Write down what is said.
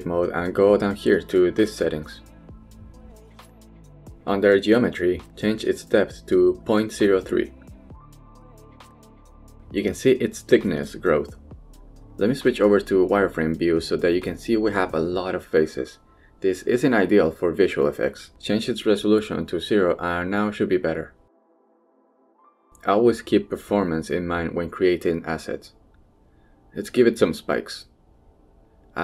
mode and go down here to this settings. Under geometry, change its depth to 0.03. You can see its thickness growth. Let me switch over to wireframe view so that you can see we have a lot of faces. This isn't ideal for visual effects. Change its resolution to 0 and now it should be better. Always keep performance in mind when creating assets. Let's give it some spikes.